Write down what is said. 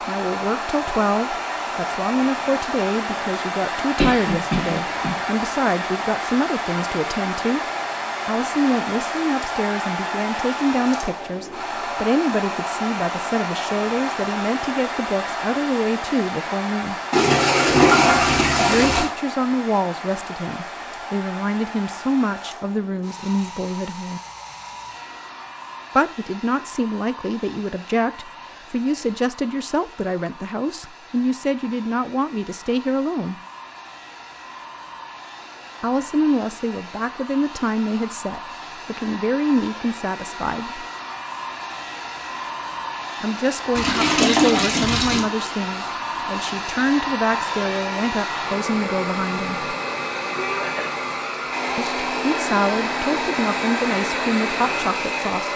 I will work till 12. That's long enough for today because you got too tired yesterday. And besides, we've got some other things to attend to." Allison went whistling upstairs and began taking down the pictures, but anybody could see by the set of his shoulders that he meant to get the books out of the way too before noon. The very pictures on the walls rested him. They reminded him so much of the rooms in his boyhood home. "But it did not seem likely that you would object, for you suggested yourself that I rent the house, and you said you did not want me to stay here alone." Allison and Leslie were back within the time they had set, looking very meek and satisfied. "I'm just going up to look over some of my mother's things," and she turned to the back stairway and went up, closing the door behind him. "Just fruit salad, toasted muffins, and ice cream with hot chocolate sauce,"